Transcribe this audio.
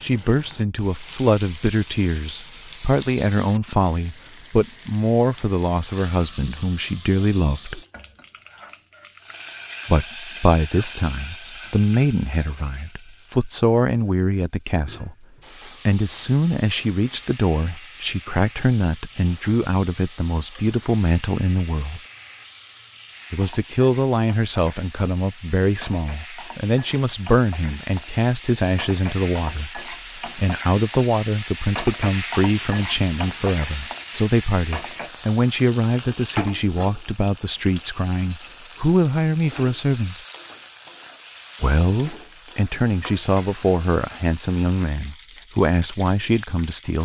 She burst into a flood of bitter tears, partly at her own folly, but more for the loss of her husband, whom she dearly loved. But by this time the maiden had arrived, footsore and weary, at the castle, and as soon as she reached the door she cracked her nut and drew out of it the most beautiful mantle in the world. It was to kill the lion herself and cut him up very small, and then she must burn him and cast his ashes into the water, and out of the water the prince would come free from enchantment forever. So they parted, and when she arrived at the city she walked about the streets crying, "Who will hire me for a servant?" "Well?" And turning she saw before her a handsome young man, who asked why she had come to steal